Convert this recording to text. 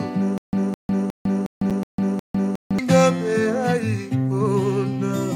(no speech)